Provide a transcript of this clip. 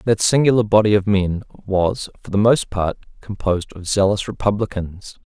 That singular body of men was, for the most part, composed of zealous republicans.